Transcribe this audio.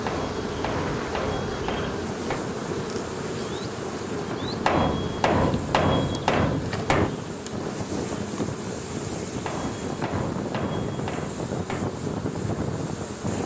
(no speech)